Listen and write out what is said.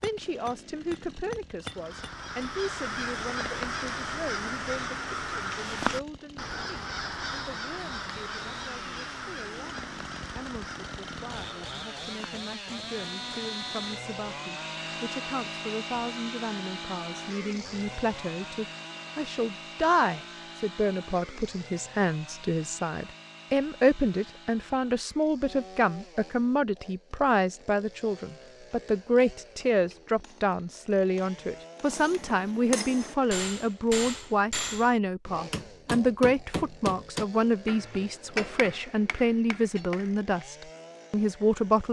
Then she asked him who Copernicus was, and he said he was one of the emperors of Rome who gained the Christians in the Golden Fleet, and the worms ate him up while he was still alive. Animals which were wild have to make a nightly journey to and from the Sabaki, which accounts for the thousands of animal cars leading from the plateau to... "I shall die," said Bonaparte, putting his hands to his side. M opened it and found a small bit of gum, a commodity prized by the children. But the great tears dropped down slowly onto it. For some time we had been following a broad white rhino path, and the great footmarks of one of these beasts were fresh and plainly visible in the dust. His water bottle